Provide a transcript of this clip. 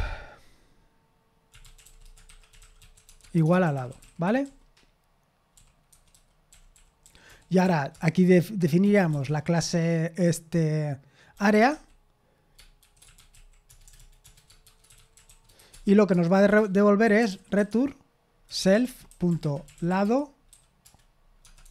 igual al lado, ¿vale? Y ahora aquí definiríamos la clase área. Y lo que nos va a devolver es return self.lado